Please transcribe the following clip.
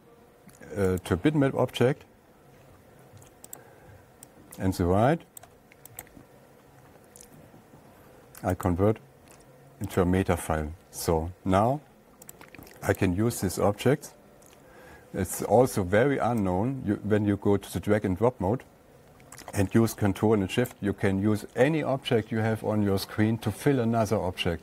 to a bitmap object and the right I convert into a meta file. So now I can use this object. It's also very unknown when you go to the drag and drop mode and use Ctrl and Shift. You can use any object you have on your screen to fill another object.